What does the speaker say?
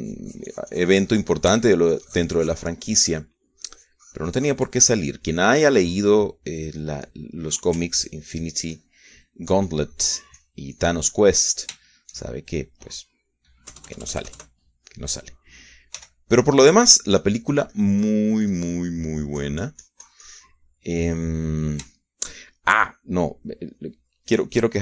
evento importante dentro de la franquicia, pero no tenía por qué salir. Quien haya leído los cómics Infinity Gauntlet y Thanos Quest sabe que no sale. Pero por lo demás, la película muy, muy, muy buena. Quiero